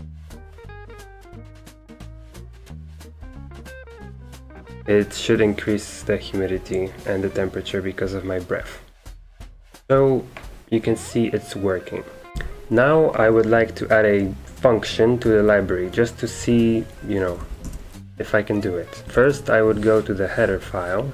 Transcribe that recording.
It should increase the humidity and the temperature because of my breath. So you can see it's working. Now I would like to add a function to the library just to see, if I can do it. First I would go to the header file